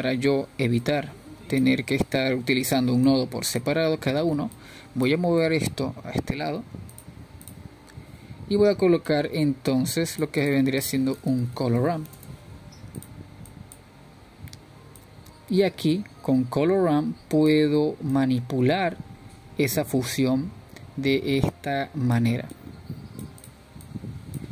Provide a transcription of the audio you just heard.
Para yo evitar tener que estar utilizando un nodo por separado cada uno, voy a mover esto a este lado y voy a colocar entonces lo que vendría siendo un color ramp. Y aquí con color ramp puedo manipular esa fusión de esta manera.